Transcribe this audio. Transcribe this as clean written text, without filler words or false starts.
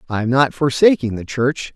I'm not forsaking the church.